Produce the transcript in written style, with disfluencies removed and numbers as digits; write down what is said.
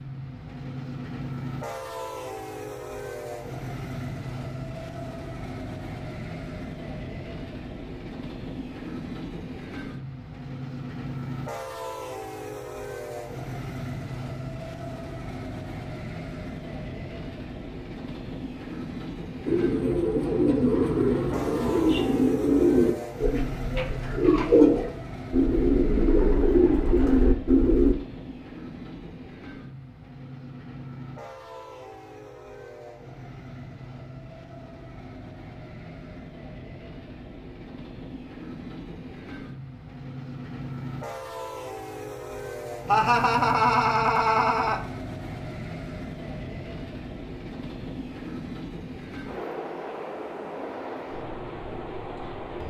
(no speech)